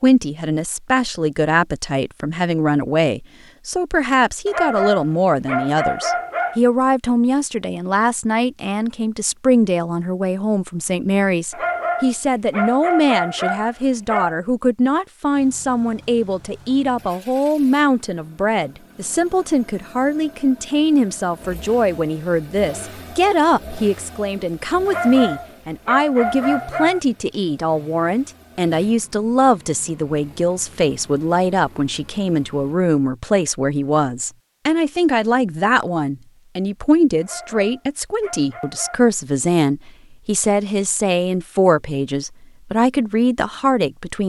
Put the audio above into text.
Squinty had an especially good appetite from having run away, so perhaps he got a little more than the others. He arrived home yesterday, and last night Anne came to Springdale on her way home from St. Mary's. He said that no man should have his daughter who could not find someone able to eat up a whole mountain of bread. The simpleton could hardly contain himself for joy when he heard this. "Get up," he exclaimed, "and come with me, and I will give you plenty to eat, I'll warrant." And I used to love to see the way Gil's face would light up when she came into a room or place where he was. "And I think I'd like that one." And he pointed straight at Squinty. Discursive as Anne, he said his say in 4 pages, but I could read the heartache between